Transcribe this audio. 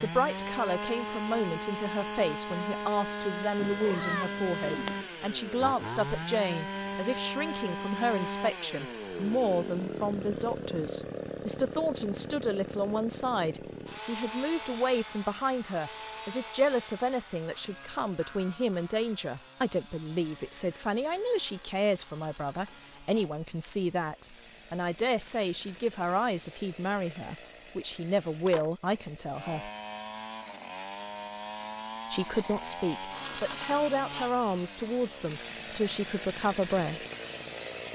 The bright colour came for a moment into her face when he asked to examine the wound in her forehead, and she glanced up at Jane, as if shrinking from her inspection more than from the doctor's. Mr. Thornton stood a little on one side. He had moved away from behind her, as if jealous of anything that should come between him and danger. "I don't believe it," said Fanny. "I know she cares for my brother. Anyone can see that. And I dare say she'd give her eyes if he'd marry her, which he never will, I can tell her." She could not speak, but held out her arms towards them till she could recover breath.